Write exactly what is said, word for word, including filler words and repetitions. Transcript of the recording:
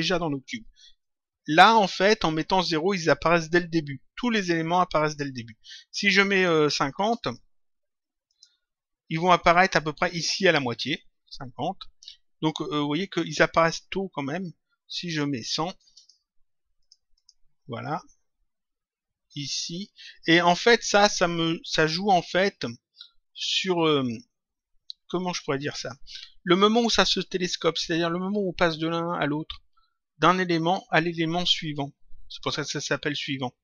déjà dans nos cubes. Là, en fait, en mettant zéro, ils apparaissent dès le début. Tous les éléments apparaissent dès le début. Si je mets euh, cinquante, ils vont apparaître à peu près ici à la moitié. cinquante. Donc, euh, vous voyez qu'ils apparaissent tôt quand même. Si je mets cent, voilà, ici. Et en fait, ça, ça me, ça joue en fait sur, euh, comment je pourrais dire ça? Le moment où ça se télescope, c'est-à-dire le moment où on passe de l'un à l'autre, d'un élément à l'élément suivant. C'est pour ça que ça s'appelle suivant.